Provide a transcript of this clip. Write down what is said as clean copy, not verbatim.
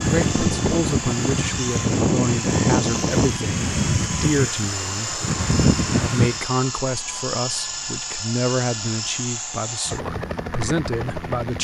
great principles upon which we have been willing to hazard everything dear to man, have made conquest for us which could never have been achieved by the sword. Presented by the